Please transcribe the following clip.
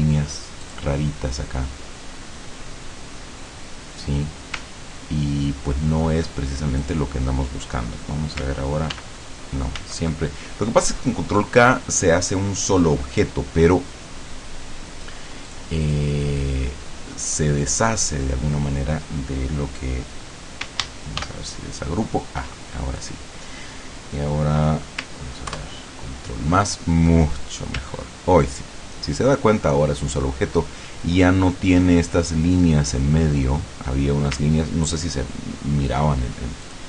líneas raritas acá, ¿sí? Y pues no es precisamente lo que andamos buscando. Vamos a ver ahora. No, siempre. Lo que pasa es que con control K se hace un solo objeto, pero se deshace de alguna manera de lo que... Vamos a ver si desagrupo. Ahora sí. Y ahora vamos a ver control más, mucho mejor. Hoy sí. Si se da cuenta, ahora es un solo objeto y ya no tiene estas líneas en medio. Había unas líneas, no sé si se miraban